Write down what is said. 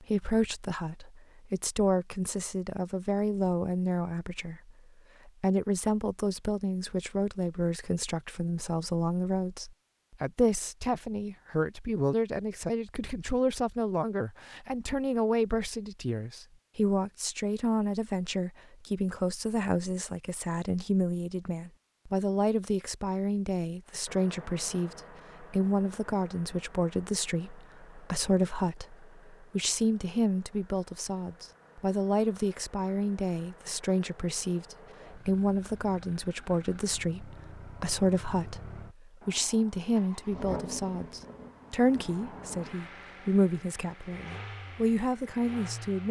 He approached the hut. Its door consisted of a very low and narrow aperture, and it resembled those buildings which road laborers construct for themselves along the roads. At this, Tephany, hurt, bewildered, and excited, could control herself no longer, and turning away burst into tears. He walked straight on at a venture, keeping close to the houses like a sad and humiliated man. By the light of the expiring day, the stranger perceived, in one of the gardens which bordered the street, a sort of hut, which seemed to him to be built of sods. By the light of the expiring day, the stranger perceived, in one of the gardens which bordered the street, a sort of hut, which seemed to him to be built of sods. "Turnkey," said he, removing his cap politely, "will you have the kindness to admit